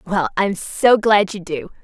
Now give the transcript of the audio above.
Well, I'm so glad you do.